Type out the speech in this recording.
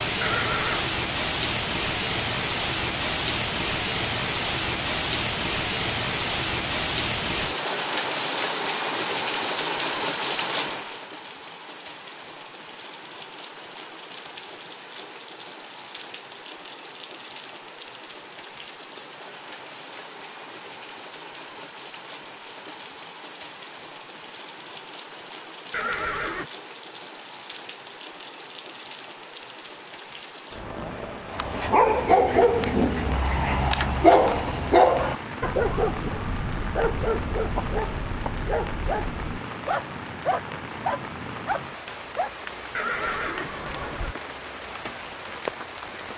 (no speech)